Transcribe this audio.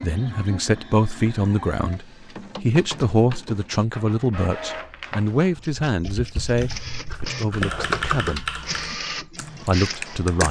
Then, having set both feet on the ground, he hitched the horse to the trunk of a little birch and waved his hand as if to say, "Which overlooks the cabin." I looked to the right.